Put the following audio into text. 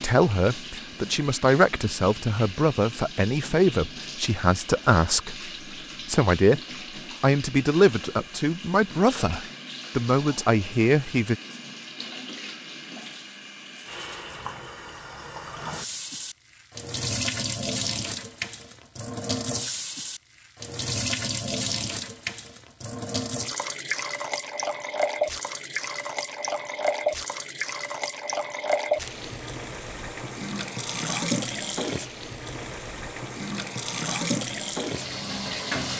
Tell her that she must direct herself to her brother for any favour she has to ask. So, my dear, I am to be delivered up to my brother, the moment I hear he